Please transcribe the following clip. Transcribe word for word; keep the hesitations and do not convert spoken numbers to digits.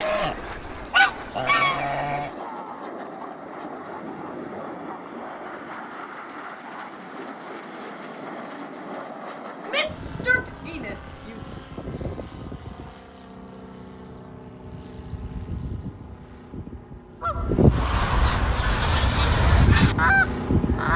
Mister Penis, you...